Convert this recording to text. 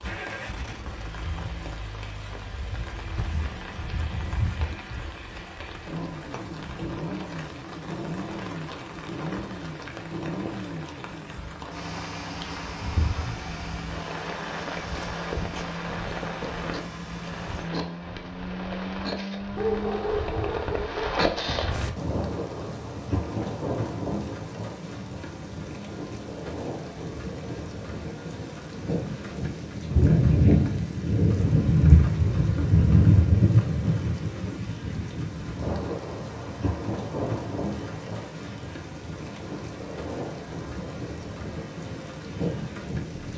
(no speech)